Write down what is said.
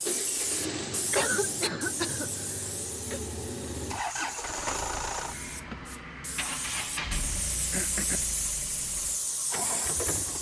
(no speech)